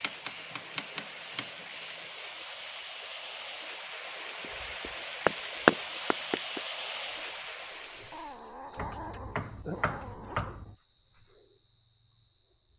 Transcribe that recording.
(no speech)